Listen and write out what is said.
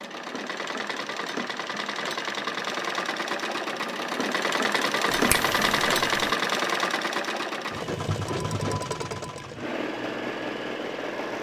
(no speech)